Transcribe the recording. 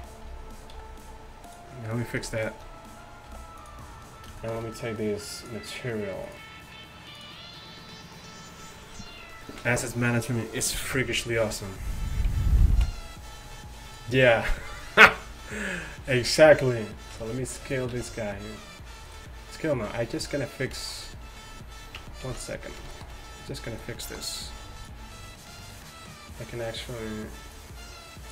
Let me fix that. Now let me take this material. Asset management is freakishly awesome. Yeah. Exactly. So let me scale this guy here. Scale now. I just gonna fix. 1 second. Just gonna fix this. I can actually